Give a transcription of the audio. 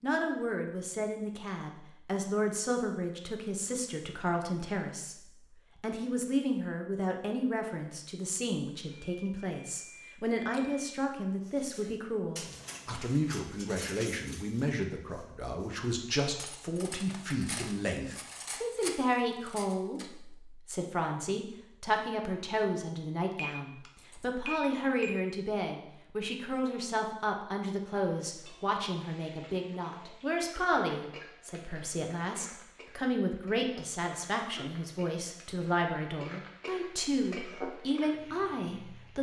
Not a word was said in the cab as Lord Silverbridge took his sister to Carlton Terrace, and he was leaving her without any reference to the scene which had taken place, when an idea struck him that this would be cruel. After mutual congratulations, we measured the crocodile, which was just 40 feet in length. "Is it very cold?" said Phronsie, tucking up her toes under the nightgown. But Polly hurried her into bed, where she curled herself up under the clothes, watching her make a big knot. "Where's Polly?" said Percy at last, coming with great dissatisfaction in his voice to the library door. "I too, even I,